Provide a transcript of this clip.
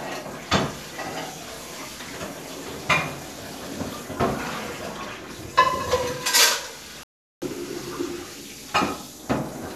(no speech)